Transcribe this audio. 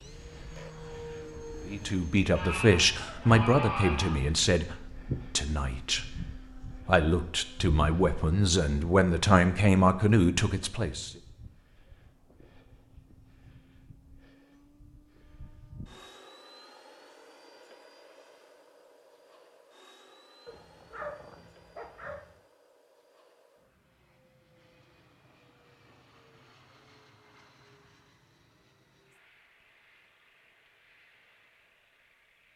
To beat up the fish, my brother came to me and said, "Tonight." I looked to my weapons, and when the time came, our canoe took its place.